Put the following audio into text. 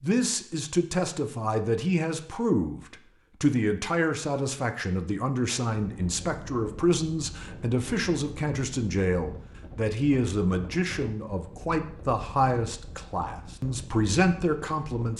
This is to testify that he has proved, to the entire satisfaction of the undersigned Inspector of Prisons and officials of Canterstone Jail, that he is a magician of quite the highest class. Present their compliments